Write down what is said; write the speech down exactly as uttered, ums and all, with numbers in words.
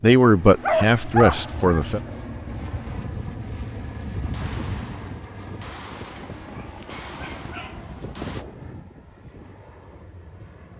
They were but half-dressed for the film.